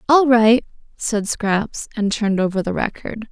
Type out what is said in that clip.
"All right," said Scraps, and turned over the record.